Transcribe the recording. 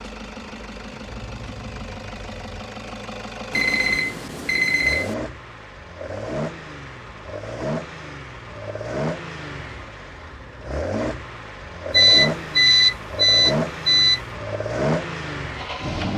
(no speech)